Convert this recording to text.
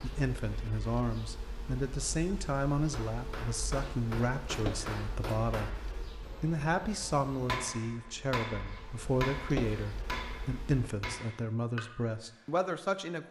the infant in his arms, and at the same time on his lap was sucking rapturously at the bottle. In the happy somnolency of cherubim before their Creator, and infants at their mother's breast. Whether such inequality